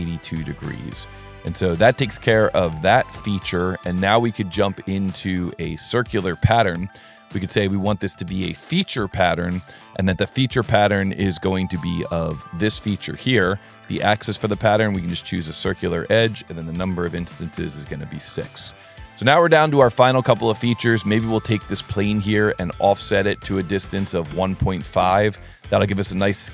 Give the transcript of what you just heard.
82 degrees. And so that takes care of that feature. And now we could jump into a circular pattern. We could say we want this to be a feature pattern, and that the feature pattern is going to be of this feature here. The axis for the pattern, we can just choose a circular edge, and then the number of instances is going to be 6. So now we're down to our final couple of features. Maybe we'll take this plane here and offset it to a distance of 1.5. That'll give us a nice